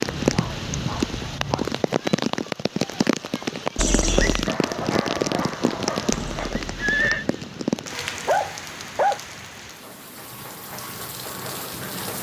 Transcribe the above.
(no speech)